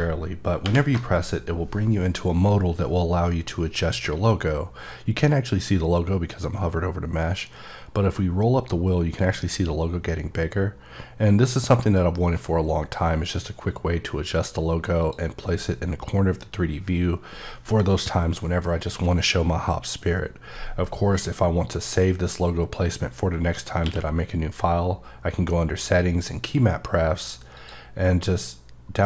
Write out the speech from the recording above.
but whenever you press it, it will bring you into a modal that will allow you to adjust your logo. You can't actually see the logo because I'm hovered over the mesh, but if we roll up the wheel, you can actually see the logo getting bigger. And this is something that I've wanted for a long time. It's just a quick way to adjust the logo and place it in the corner of the 3D view for those times whenever I just want to show my hop spirit. Of course, if I want to save this logo placement for the next time that I make a new file, I can go under settings and key map prefs and just